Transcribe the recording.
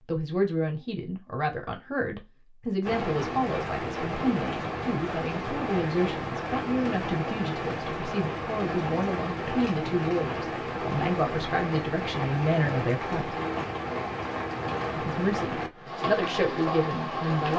Though his words were unheeded, or rather unheard, his example was followed by his companion, who, by incredible exertions, got near enough to the fugitives to perceive a cord was borne along between the two warriors, while Magua prescribed the direction and manner of their flight. With mercy, another shout was given, and by